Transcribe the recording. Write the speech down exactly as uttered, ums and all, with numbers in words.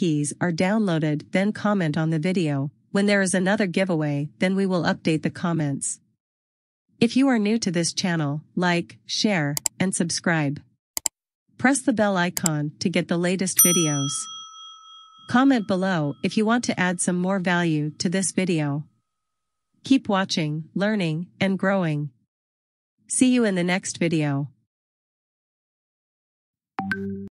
keys are downloaded, then comment on the video. When there is another giveaway, then we will update the comments. If you are new to this channel, like, share, and subscribe. Press the bell icon to get the latest videos. Comment below if you want to add some more value to this video. Keep watching, learning, and growing. See you in the next video.